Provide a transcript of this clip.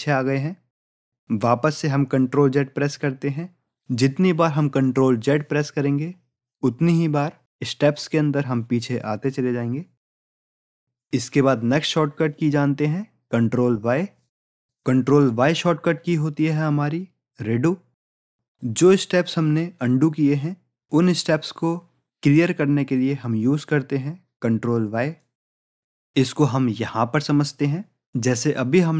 पीछे आ गए हैं। वापस से हम Ctrl Z प्रेस करते हैं। जितनी बार हम Ctrl Z प्रेस करेंगे उतनी ही बार स्टेप्स के अंदर हम पीछे आते चले जाएंगे। इसके बाद नेक्स्ट शॉर्टकट की जानते हैं Ctrl Y। Ctrl Y shortcut की होती है हमारी रेडो। जो स्टेप्स हमने अंडू किए हैं उन स्टेप्स को क्लियर करने के लिए हम यूज़ करते हैं Ctrl Y। इसको हम यहाँ पर समझते हैं। जैसे अभी हम